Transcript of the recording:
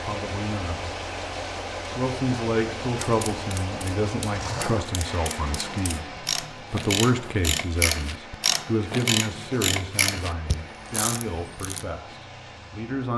Probably not. Wilson's Lake still troubles him, and he doesn't like to trust himself on ski. But the worst case is Evans, who is giving us serious anxiety. Downhill pretty fast. Leaders on